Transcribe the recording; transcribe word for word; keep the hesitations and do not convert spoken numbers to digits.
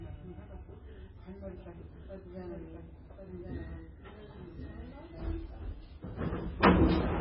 (no speech)